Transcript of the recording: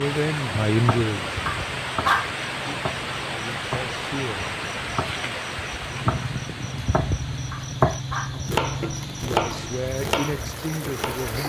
Main inextinguishable.